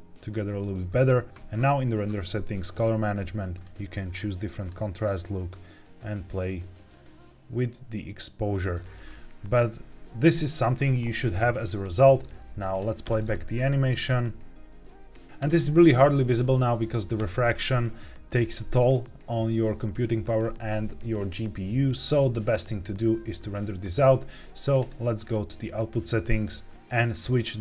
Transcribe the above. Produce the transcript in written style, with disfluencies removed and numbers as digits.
together a little bit better. And now in the render settings, color management, you can choose different contrast look and play with the exposure. But this is something you should have as a result. Now let's play back the animation. And this is really hardly visible now because the refraction takes a toll on your computing power and your GPU. So the best thing to do is to render this out. So let's go to the output settings and switch